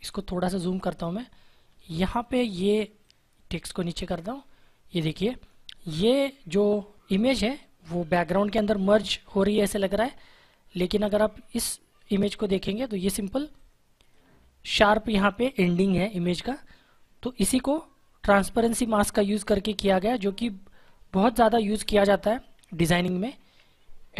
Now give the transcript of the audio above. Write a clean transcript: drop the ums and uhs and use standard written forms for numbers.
इसको थोड़ा सा जूम करता हूँ मैं, यहाँ पे ये टेक्स्ट को नीचे करता हूँ, ये देखिए ये जो इमेज है वो बैकग्राउंड के अंदर मर्ज हो रही है ऐसे लग रहा है, लेकिन अगर आप इस इमेज को देखेंगे तो ये सिंपल शार्प यहाँ पे एंडिंग है इमेज का। तो इसी को ट्रांसपेरेंसी मास्क का यूज़ करके किया गया, जो कि बहुत ज़्यादा यूज़ किया जाता है डिज़ाइनिंग में।